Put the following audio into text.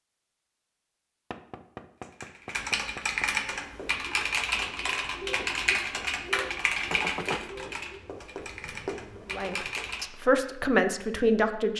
First commenced between Dr.